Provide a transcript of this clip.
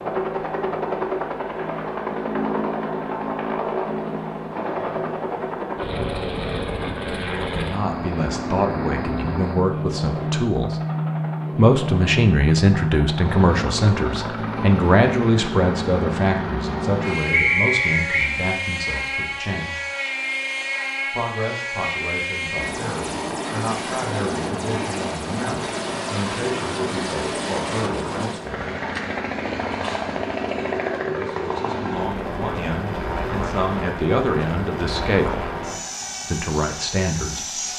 Be less thought-awake and you can work with simple tools. Most machinery is introduced in commercial centers and gradually spreads to other factories in such a way that most men can adapt themselves to the change. Progress, population, and prosperity are not primarily positioned on the mount. Limitations will be faced far further elsewhere. Resources belong at one end and some at the other end of this scale. To write standards